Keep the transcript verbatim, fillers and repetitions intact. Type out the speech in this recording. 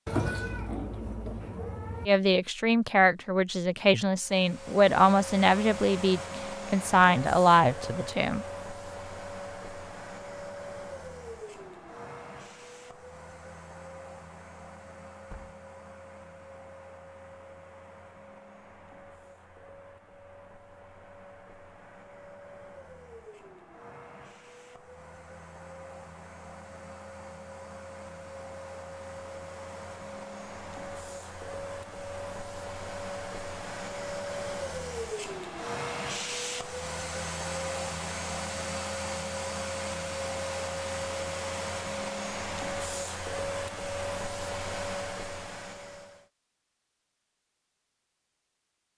You have the extreme character, which is occasionally seen, would almost inevitably be consigned alive to the tomb.